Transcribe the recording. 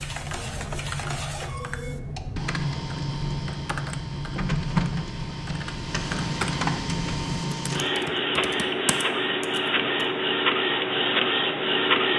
(no speech)